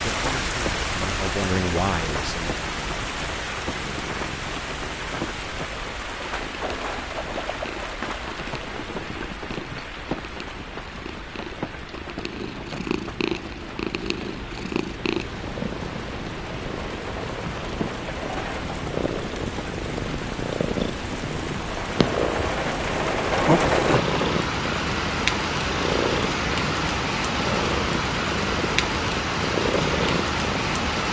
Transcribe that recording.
I'm wondering why or something.